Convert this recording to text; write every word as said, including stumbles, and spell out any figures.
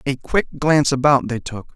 A quick glance about they took.